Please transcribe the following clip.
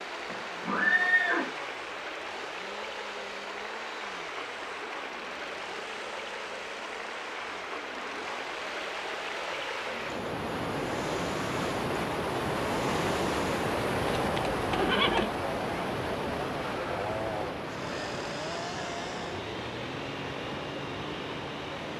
(no speech)